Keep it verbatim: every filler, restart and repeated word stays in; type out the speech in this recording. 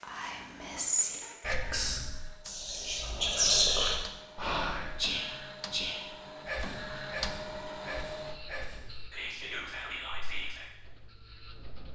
I miss you. X. Just J, J, F, F, F, F. Please do tell me I see.